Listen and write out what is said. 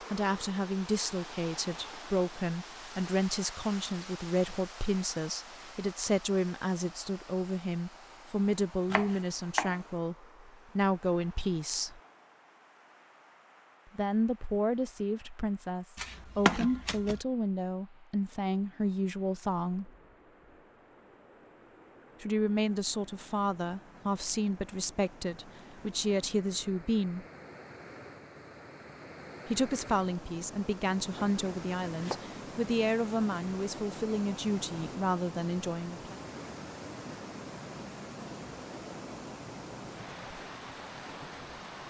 and after having dislocated, broken, and rent his conscience with red-hot pincers, it had said to him as it stood over him, formidable, luminous, and tranquil, "Now go in peace." Then the poor deceived princess opened her little window and sang her usual song. Should he remain the sort of father, half seen but respected, which he had hitherto been? He took his fowling piece and began to hunt over the island with the air of a man who is fulfilling a duty rather than enjoying a pleasure.